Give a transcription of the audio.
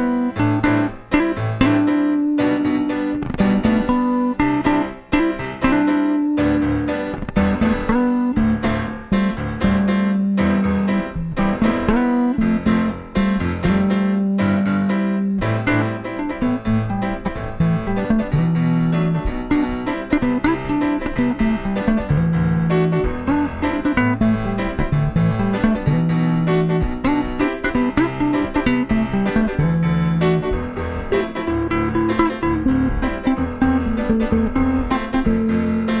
(no speech)